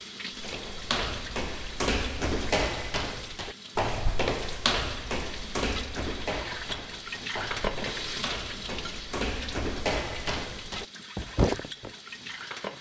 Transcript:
(no speech)